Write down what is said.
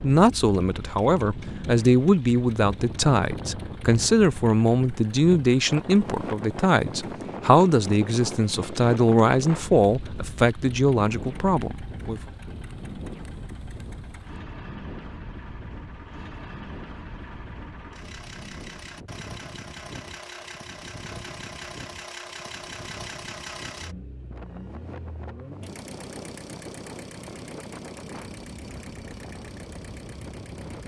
Not so limited, however, as they would be without the tides. Consider for a moment the denudation import of the tides. How does the existence of tidal rise and fall affect the geological problem?